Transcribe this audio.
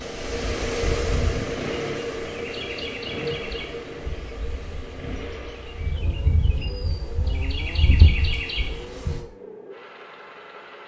(no speech)